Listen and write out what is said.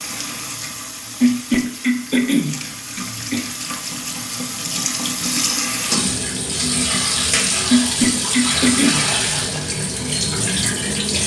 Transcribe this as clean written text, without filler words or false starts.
(no speech)